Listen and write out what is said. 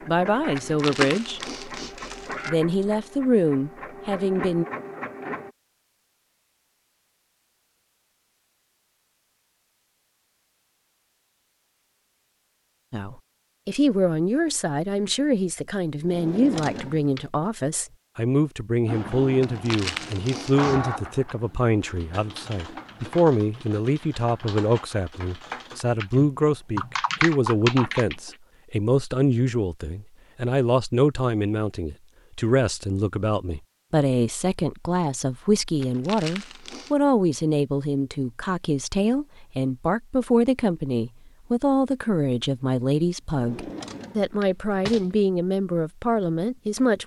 Bye-bye, Silverbridge." Then he left the room, having been "Now, if he were on your side, I'm sure he's the kind of man you'd like to bring into office." I moved to bring him fully into view, and he flew into the thick of a pine tree, out of sight. Before me, in the leafy top of an oak sapling, sat a blue grosbeak. Here was a wooden fence, a most unusual thing, and I lost no time in mounting it, to rest and look about me. But a second glass of whiskey and water would always enable him to cock his tail and bark before the company, with all the courage of my lady's pug. That my pride in being a member of Parliament is much